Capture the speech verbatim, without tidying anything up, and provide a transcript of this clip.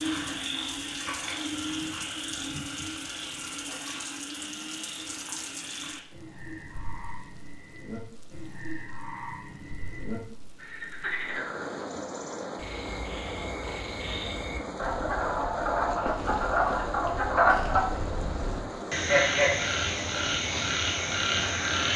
(no speech)